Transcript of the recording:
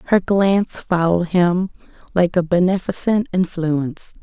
Her glance followed him like a beneficent influence.